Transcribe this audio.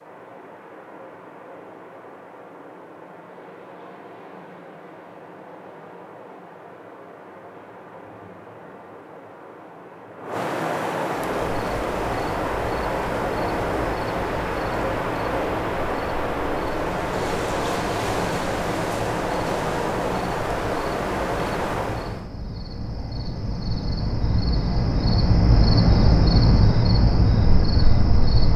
(no speech)